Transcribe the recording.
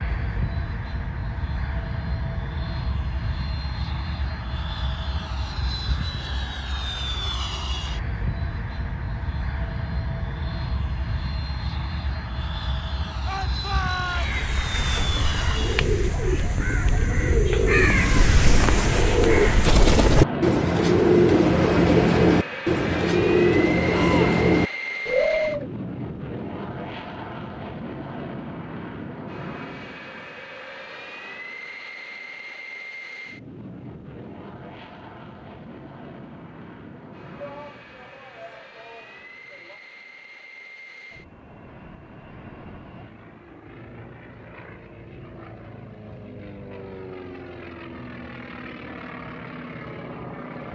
(no speech)